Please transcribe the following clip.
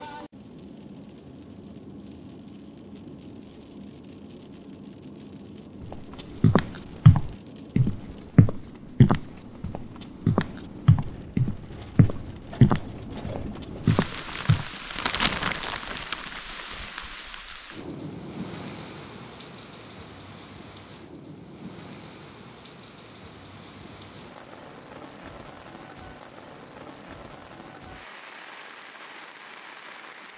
(no speech)